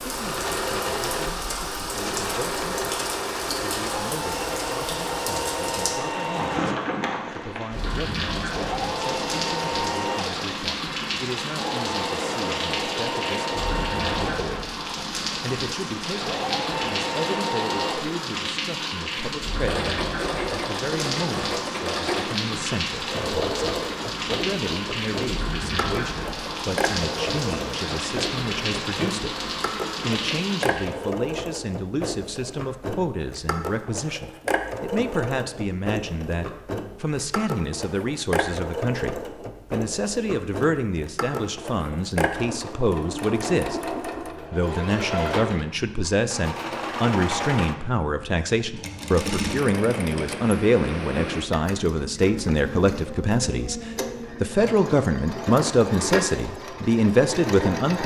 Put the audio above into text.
It is not easy to see the effect of this power, and if it should be taken, it is evident that it will prove the destruction of public credit at the very moment that it is becoming essential for public life. What remedy can there be for this situation but in a change of the system which has produced it, in a change of the fallacious and delusive system of quotas and requisition? It may perhaps be imagined that, from the scantiness of the resources of the country, the necessity of diverting the established funds in the case supposed would exist, though the national government should possess an unrestrained power of taxation, for of procuring revenue is unavailing when exercised over the states in their collective capacities. The federal government must of necessity be invested with an